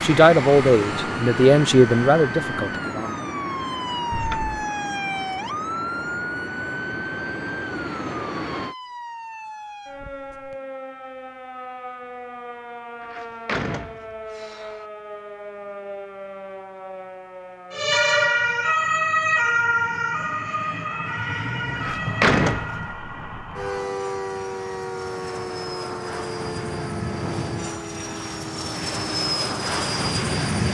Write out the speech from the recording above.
She died of old age, and at the end she had been rather difficult to get on with.